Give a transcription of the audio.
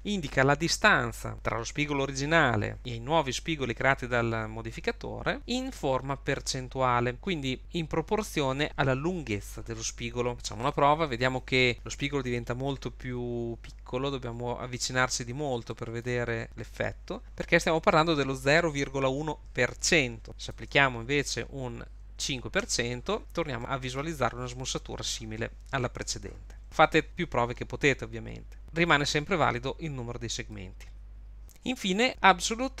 indica la distanza tra lo spigolo originale e i nuovi spigoli creati dal modificatore in forma percentuale, quindi in proporzione alla lunghezza dello spigolo. Facciamo una prova, vediamo che lo spigolo diventa molto più piccolo, dobbiamo avvicinarsi di molto per vedere l'effetto, perché stiamo parlando dello 0,1%. Se applichiamo invece un 5%, torniamo a visualizzare una smussatura simile alla precedente. Fate più prove che potete, ovviamente. Rimane sempre valido il numero dei segmenti. Infine, Absolute